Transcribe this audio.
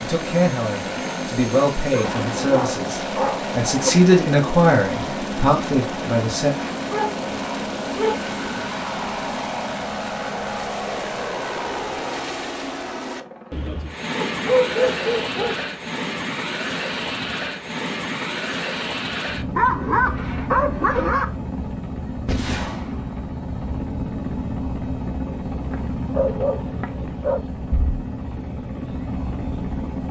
He took care, however, to be well paid for his services, and succeeded in acquiring, partly by the sale